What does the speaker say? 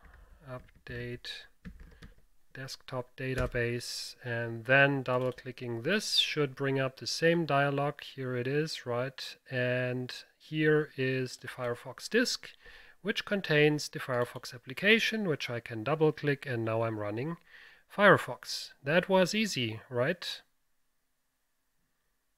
update desktop database, and then double clicking this should bring up the same dialog. Here it is, right? And here is the Firefox disk, which contains the Firefox application, which I can double click, and now I'm running Firefox. That was easy, right?